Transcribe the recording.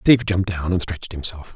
Steve jumped down and stretched himself.